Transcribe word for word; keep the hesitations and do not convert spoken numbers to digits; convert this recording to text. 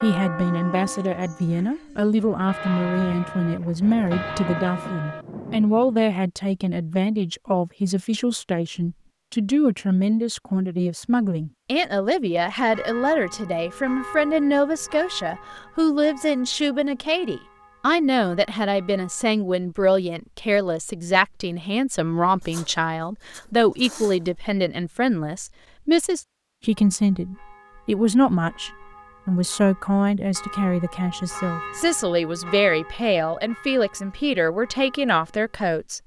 He had been ambassador at Vienna a little after Marie Antoinette was married to the Dauphin, and while there had taken advantage of his official station to do a tremendous quantity of smuggling. Aunt Olivia had a letter today from a friend in Nova Scotia who lives in Shubenacadie. I know that had I been a sanguine, brilliant, careless, exacting, handsome, romping child, though equally dependent and friendless, Missus She consented. It was not much, and was so kind as to carry the cash herself. Cicely was very pale, and Felix and Peter were taking off their coats.